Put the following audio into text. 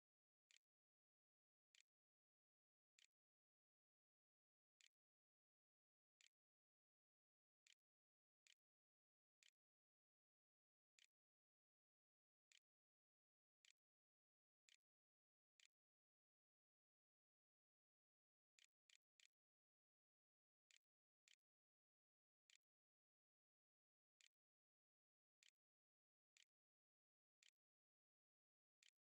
(no speech)